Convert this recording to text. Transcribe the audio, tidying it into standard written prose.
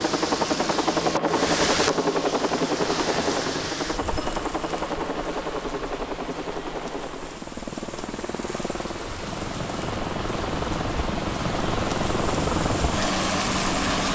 (no speech)